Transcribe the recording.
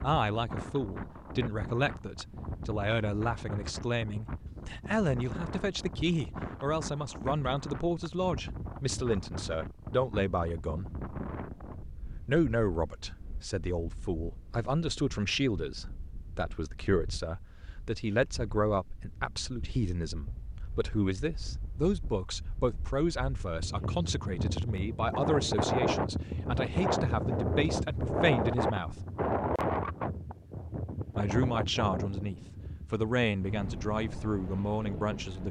I, like a fool, didn't recollect that, till I heard her laughing and exclaiming, "Ellen, you'll have to fetch the key, or else I must run round to the porter's lodge." "Mr. Linton, sir, don't lay by your gun." "No, no, Robert," said the old fool. "I've understood from Shielders," that was the curate, sir, "that he lets her grow up in absolute heathenism. But who is this? Those books, both prose and verse, are consecrated to me by other associations, and I hate to have them debased and profaned in his mouth." I drew my charge underneath, for the rain began to drive through the mourning branches of the